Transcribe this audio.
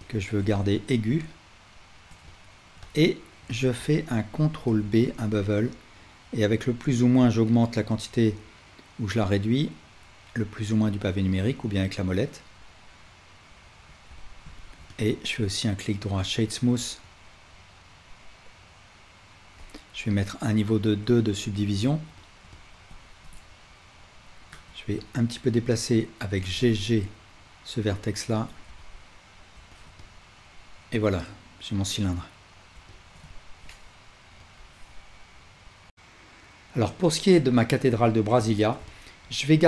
que je veux garder aigu. Et je fais un CTRL B, un bevel. Et avec le plus ou moins, j'augmente la quantité ou je la réduis. Le plus ou moins du pavé numérique ou bien avec la molette. Et je fais aussi un clic droit Shade Smooth. Je vais mettre un niveau de 2 de subdivision. Je vais un petit peu déplacer avec GG ce vertex là. Et voilà, j'ai mon cylindre. Alors pour ce qui est de ma cathédrale de Brasilia, je vais garder